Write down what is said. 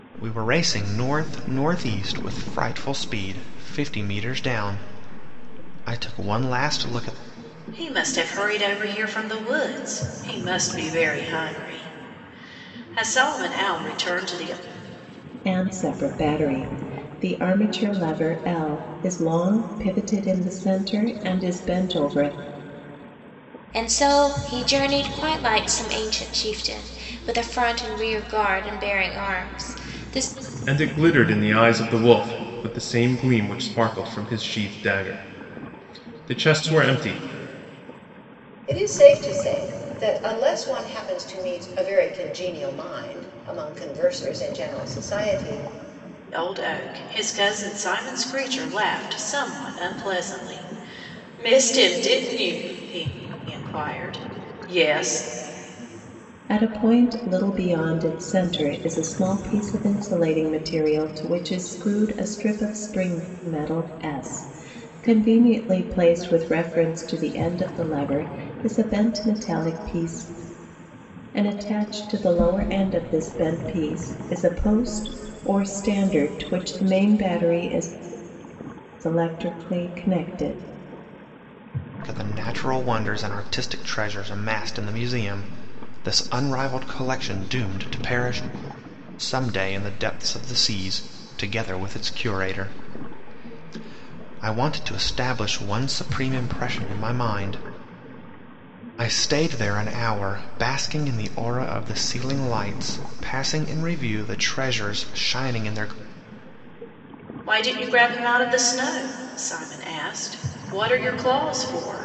We were racing north-northeast with frightful speed, 50 meters down. I took one last look at... He must have hurried over here from the woods. He must be very hungry. Has Solomon Owl returned to the... and separate battery. The armature lever L is long, pivoted in the center, and is bent over it. And so he journeyed quite like some ancient chieftain, with a front and rear guard and bearing arms. And it glittered in the eyes of the wolf, with the same gleam which sparkled from his sheathed dagger. The chests were empty. It is safe to say that unless one happens to meet a very congenial mind among conversers in general society... Old Oak, his cousin Simon Screecher, laughed somewhat unpleasantly. "Missed him, didn't you?" he inquired. "Yes." At a point little beyond its center is a small piece of insulating material to which is screwed a strip of spring metal S. Conveniently placed with reference to the end of the lever is a bent metallic piece, and attached to the lower end of this bent piece is a post or standard to which the main battery is electrically connected. To the natural wonders and artistic treasures amassed in the museum, this unrivaled collection doomed to perish someday in the depths of the seas, together with its curator. I wanted to establish one supreme impression in my mind. I stayed there an hour, basking in the aura of the ceiling lights, passing in review the treasures shining in their... "Why didn't you grab him out of the snow?" Simon asked. "What are your claws for?"